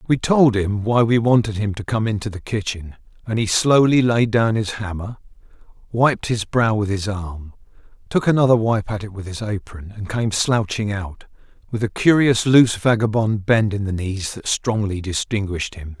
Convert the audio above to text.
We told him why we wanted him to come into the kitchen, and he slowly laid down his hammer, wiped his brow with his arm, took another wipe at it with his apron, and came slouching out, with a curious loose vagabond bend in the knees that strongly distinguished him.